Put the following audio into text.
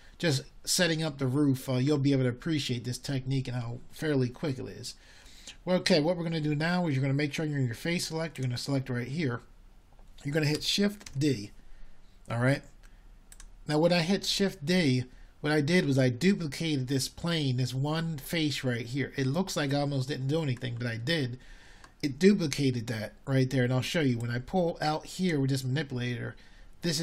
just setting up the roof, you'll be able to appreciate this technique and how fairly quick it is. Well, okay, what we're going to do now is you're going to make sure you're in your face select. You're going to select right here. You're going to hit Shift D. All right. Now, when I hit Shift D, what I did was I duplicated this plane, this one face right here. It looks like I almost didn't do anything, but I did. It duplicated that right there, and I'll show you. When I pull out here with this manipulator,